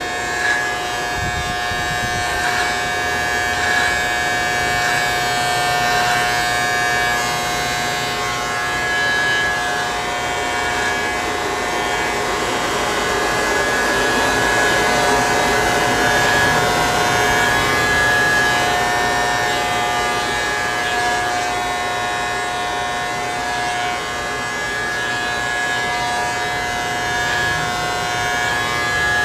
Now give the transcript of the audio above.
(no speech)